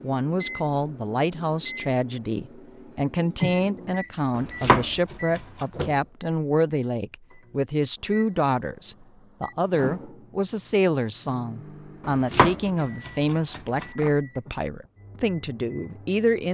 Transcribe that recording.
One was called The Lighthouse Tragedy and contained an account of the shipwreck of Captain Worthylake with his 2 daughters. The other was a sailor's song on the taking of the famous Blackbeard the pirate. Nothing to do either in